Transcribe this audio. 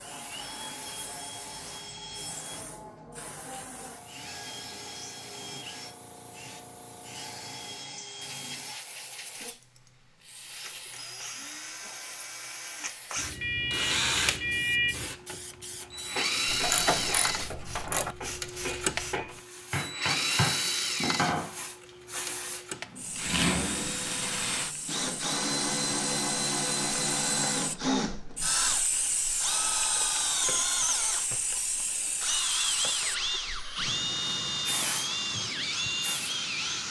(no speech)